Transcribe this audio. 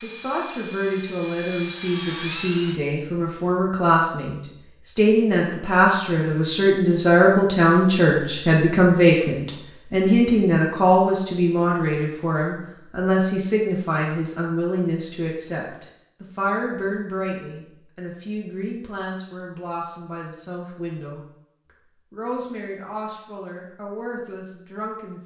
His thoughts reverted to a letter received the preceding day from a former classmate, stating that the pastorate of a certain desirable town church had become vacant, and hinting that a call was to be moderated for him unless he signified his unwillingness to accept. The fire burned brightly, and a few green plants were in blossom by the south window. Rose married Osh Fuller, a worthless, drunken